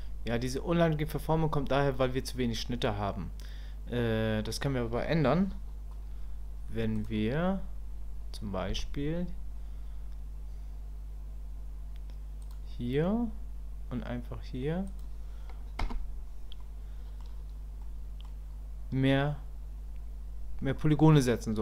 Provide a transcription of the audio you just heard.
Ja, diese unangenehme Verformung kommt daher, weil wir zu wenig Schnitte haben. Das können wir aber ändern, wenn wir zum Beispiel hier und einfach hier mehr Polygone setzen. So.